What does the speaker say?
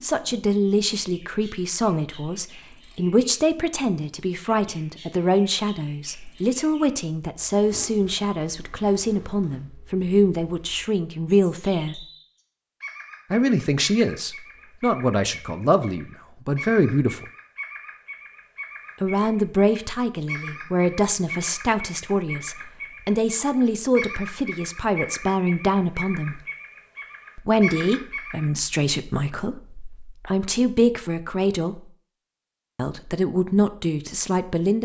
Such a deliciously creepy song it was, in which they pretended to be frightened at their own shadows, little witting that so soon shadows would close in upon them, from whom they would shrink in real fear. I really think she is. Not what I should call lovely, you know, but very beautiful. Around the brave tiger lily were a dozen of her stoutest warriors, and they suddenly saw the perfidious pirates bearing down upon them. "Wendy," remonstrated Michael, "I'm too big for a cradle." Felt that it would not do to slight Belinda